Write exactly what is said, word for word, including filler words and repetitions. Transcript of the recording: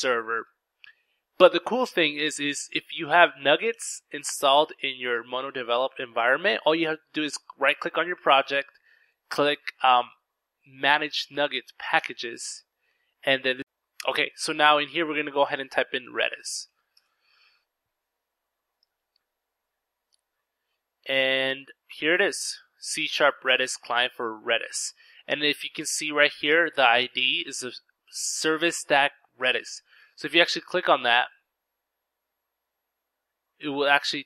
server. But the cool thing is, is if you have Nuggets installed in your MonoDevelop environment, all you have to do is right-click on your project, click um, Manage Nuggets Packages, and then, okay, so now in here we're going to go ahead and type in Redis. And here it is, C Sharp Redis client for Redis. And if you can see right here, the I D is a Service Stack Redis. So if you actually click on that, it will actually